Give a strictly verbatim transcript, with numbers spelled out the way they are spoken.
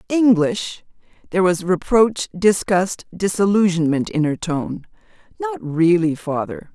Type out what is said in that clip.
English, there was reproach, disgust, disillusionment in her tone. Not really, Father.